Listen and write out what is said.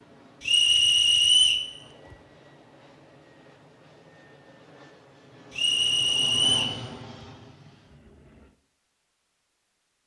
(no speech)